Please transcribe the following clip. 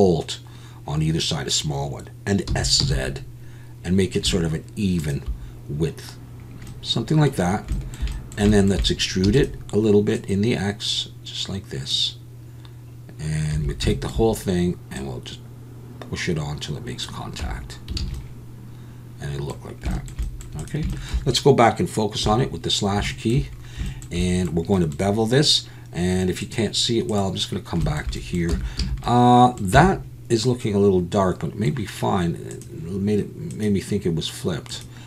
bolt on either side, a small one, and SZ, and make it sort of an even width, something like that. And then let's extrude it a little bit in the X, just like this. And we take the whole thing and we'll just push it on until it makes contact. And it'll look like that. Okay, let's go back and focus on it with the slash key. And we're going to bevel this. And if you can't see it well, I'm just going to come back to here. That is looking a little dark, but it may be fine. It made me think it was flipped.